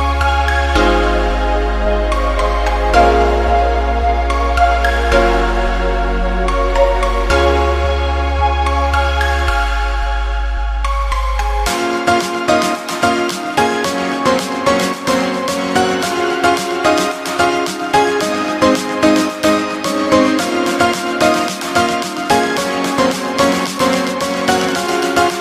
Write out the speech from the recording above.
(no speech)